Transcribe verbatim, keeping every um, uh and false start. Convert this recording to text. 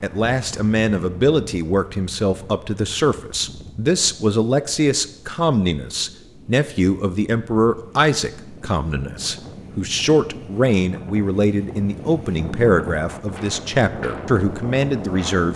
At last a man of ability worked himself up to the surface. This was Alexius Comnenus, nephew of the Emperor Isaac Comnenus, whose short reign we related in the opening paragraph of this chapter, who commanded the reserve